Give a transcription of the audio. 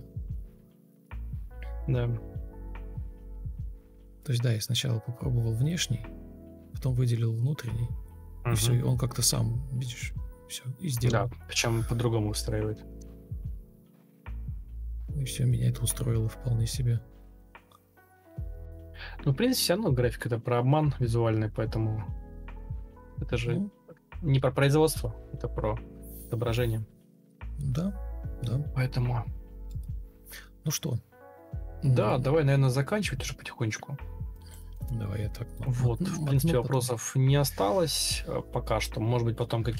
Да. То есть, да, я сначала попробовал внешний, потом выделил внутренний, и все, и он как-то сам, видишь, все, и сделал. Да, причем по-другому устраивает. И все, меня это устроило вполне себе. Ну, в принципе, все равно графика — это про обман визуальный, поэтому это же не про производство, это про отображение. Да, да. Поэтому... Ну что? Да, давай, наверное, заканчивать уже потихонечку. Давай я так. Вот, в принципе, вопросов не осталось пока что. Может быть, потом какие-то